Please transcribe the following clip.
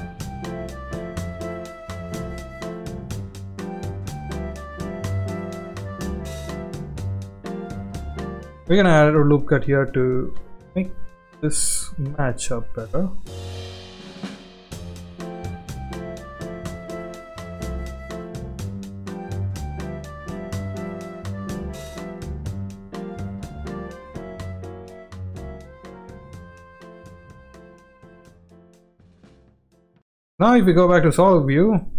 We're gonna add a loop cut here to make this match up better. Now if we go back to solid view,